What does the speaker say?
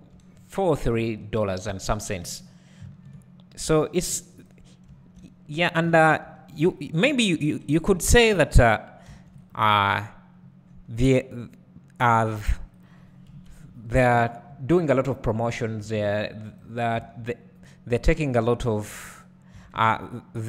$43 and some cents. So it's, yeah, and you could say that they're doing a lot of promotions there, that they're taking a lot of